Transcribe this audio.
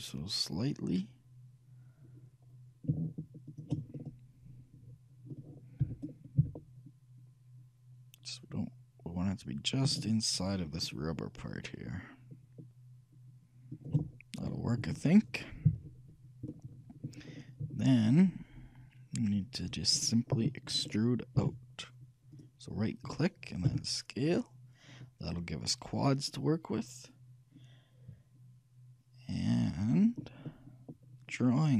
So slightly. So we want it to be just inside of this rubber part here. That'll work, I think. Then you need to just simply extrude out. So right click and then scale. That'll give us quads to work with. And drawing